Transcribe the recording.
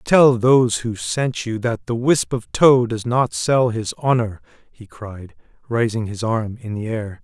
"Tell those who sent you that the wisp of tow does not sell his honor," he cried, raising his arm in the air.